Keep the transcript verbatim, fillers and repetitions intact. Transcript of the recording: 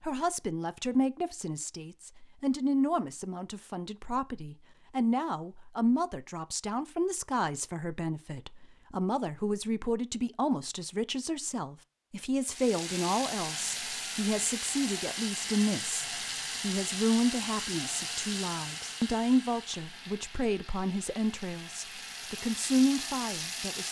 Her husband left her magnificent estates and an enormous amount of funded property, and now a mother drops down from the skies for her benefit, a mother who is reported to be almost as rich as herself. If he has failed in all else, he has succeeded at least in this. He has ruined the happiness of two lives. The dying vulture which preyed upon his entrails, the consuming fire that was